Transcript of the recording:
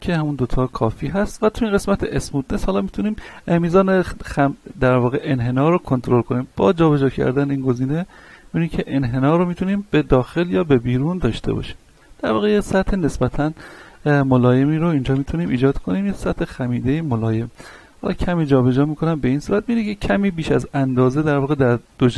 که همون دوتا کافی هست و تو این قسمت اسموتنس حالا میتونیم میزان در واقع انحنا رو کنترل کنیم. با جابجا کردن این گزینه میبینید که انحنا رو میتونیم به داخل یا به بیرون داشته باشیم. در واقع یه سطح نسبتاً ملایمی رو اینجا میتونیم ایجاد کنیم، یه سطح خمیده ملایم. حالا کمی جابجا میکنم به این صورت میبینید که کمی بیش از اندازه در واقع در دو